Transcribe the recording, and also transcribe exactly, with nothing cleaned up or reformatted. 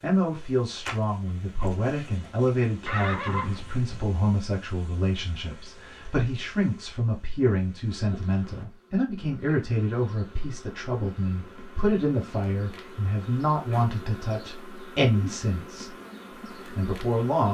M O feels strongly the poetic and elevated character of his principal homosexual relationships, but he shrinks from appearing too sentimental. And I became irritated over a piece that troubled me, put it in the fire, and have not wanted to touch any since. And before long,